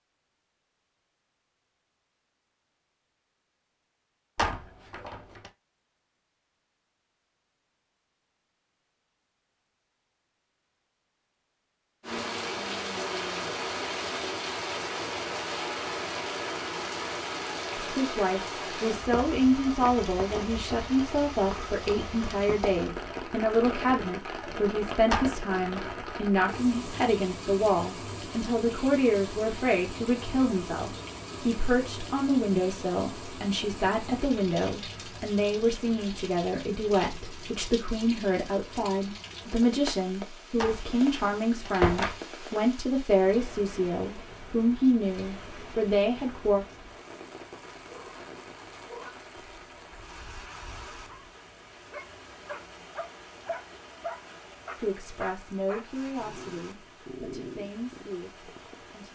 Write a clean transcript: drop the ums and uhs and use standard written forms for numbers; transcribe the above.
His wife was so inconsolable that he shut himself up for 8 entire days in a little cabinet where he spent his time in knocking his head against the wall until the courtiers were afraid he would kill himself. He perched on the windowsill, and she sat at the window, and they were singing together a duet which the queen heard outside. The magician, who was King Charming's friend, went to the fairy Soussio, whom he knew, for they had quarreled. To express no curiosity, but to feign sleep